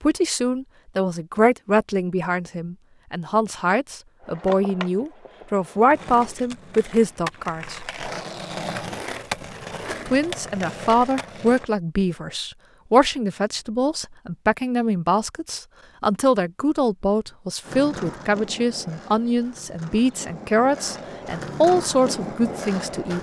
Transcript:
Pretty soon there was a great rattling behind him, and Hans Heitz, a boy he knew, drove right past him with his dog cart. Twins and their father worked like beavers, washing the vegetables and packing them in baskets until their good old boat was filled with cabbages and onions and beets and carrots and all sorts of good things to eat.